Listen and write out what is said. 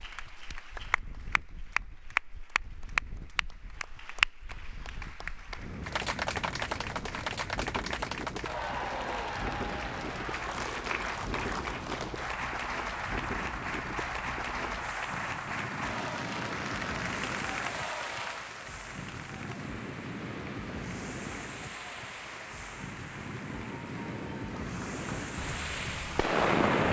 (no speech)